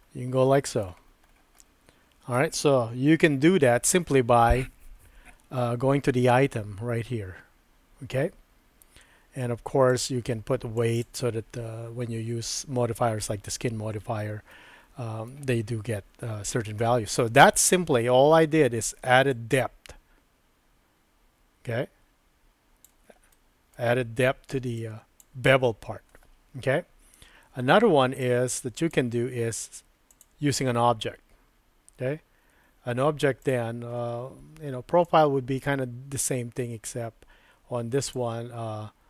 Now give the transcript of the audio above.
You can go like so. Alright, so you can do that simply by going to the item right here. Okay, and of course you can put weight so that when you use modifiers like the skin modifier, they do get certain values. So that's simply all I did is added depth. Okay, added depth to the bevel part. Okay, another one is that you can do is using an object. Okay, an object then you know, profile would be kind of the same thing, except on this one